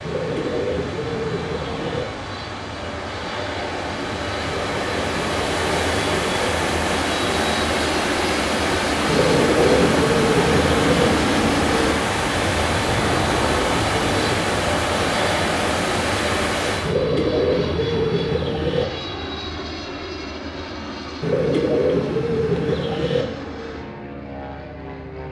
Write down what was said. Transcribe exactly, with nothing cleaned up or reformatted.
(no speech)